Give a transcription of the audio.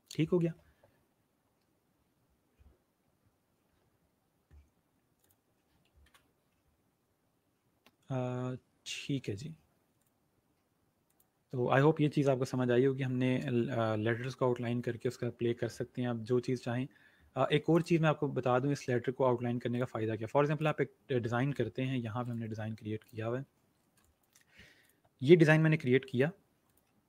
ठीक हो गया। ठीक है जी, तो आई होप ये चीज़ आपको समझ आई होगी। हमने लेटर्स को आउटलाइन करके उसका प्ले कर सकते हैं आप जो चीज़ चाहें। एक और चीज़ मैं आपको बता दूं इस लेटर को आउटलाइन करने का फ़ायदा क्या। फॉर एग्जांपल आप एक डिज़ाइन करते हैं, यहाँ पे हमने डिज़ाइन क्रिएट किया हुआ है। ये डिज़ाइन मैंने क्रिएट किया,